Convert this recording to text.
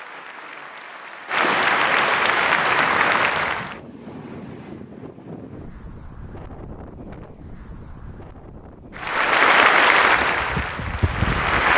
(no speech)